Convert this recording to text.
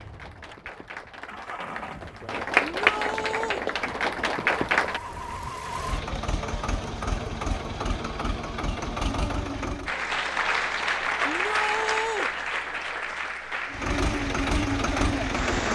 (no speech)